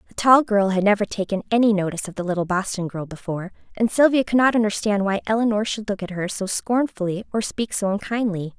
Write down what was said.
The tall girl had never taken any notice of the little Boston girl before, and Sylvia could not understand why Eleanor should look at her so scornfully or speak so unkindly.